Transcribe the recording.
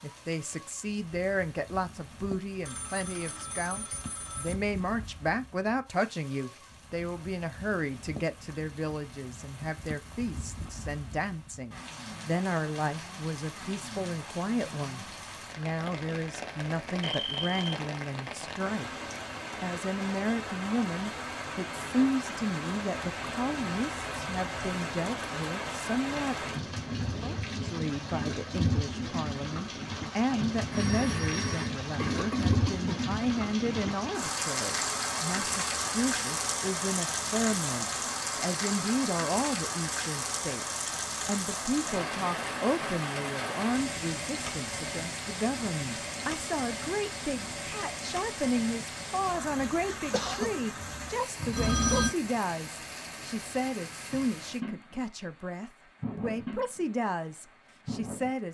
If they succeed there and get lots of booty and plenty of scouts, they may march back without touching you. They will be in a hurry to get to their villages and have their feasts and dancing. Then our life was a peaceful and quiet one. Now there is nothing but wrangling and strife. As an American woman, it seems to me that the colonists have been dealt with somewhat harshly by the English Parliament, and that the measures of the latter have been high-handed and arbitrary. Massachusetts is in a ferment, as indeed are all the eastern states, and the people talk openly of armed resistance against the government. I saw a great big cat sharpening his paws on a great big tree, just the way Pussy does. She said as soon as she could catch her breath, the way Pussy does. She said as